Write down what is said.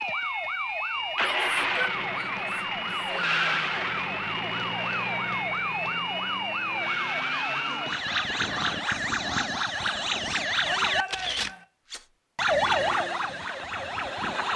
(no speech)